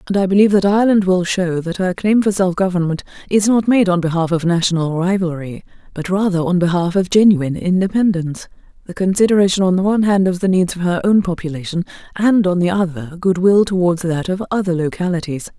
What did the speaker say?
and I believe that Ireland will show that her claim for self-government is not made on behalf of national rivalry, but rather on behalf of genuine independence. The consideration on the one hand of the needs of her own population, and on the other, goodwill towards that of other localities.